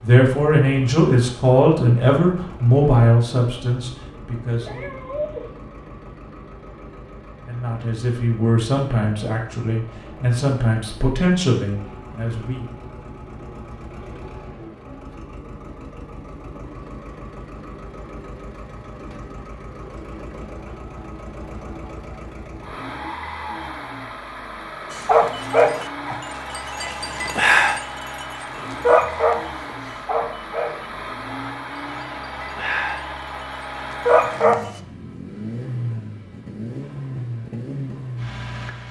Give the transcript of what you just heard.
Therefore, an angel is called an ever-mobile substance, because, and not as if he were sometimes actually, and sometimes potentially, as we.